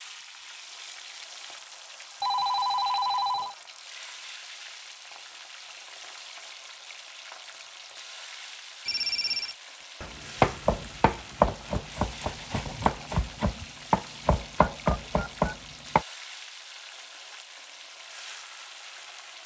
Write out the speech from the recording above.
(no speech)